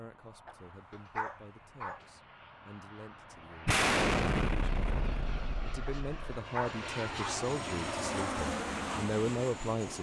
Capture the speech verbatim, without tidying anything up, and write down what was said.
Barbaric hospital had been built by the Turks and lent to the Europeans. It had been meant for the hardy Turkish soldiery to sleep in, and there were no appliances